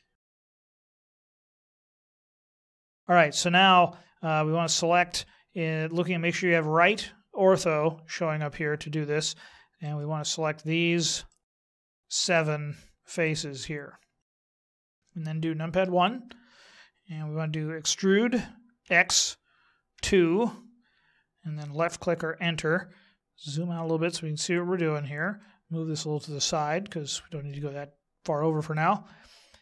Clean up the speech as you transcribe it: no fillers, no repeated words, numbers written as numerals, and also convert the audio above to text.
All right, so now we want to select, looking and make sure you have right ortho showing up here to do this. And we want to select these 7 faces here. And then do numpad 1. And we want to do extrude X2. And then left click or enter. Zoom out a little bit so we can see what we're doing here. Move this a little to the side because we don't need to go that far over for now.